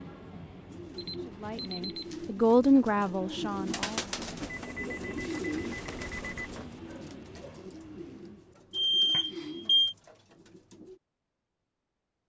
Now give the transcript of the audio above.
Of lightning, the golden gravel shone all around.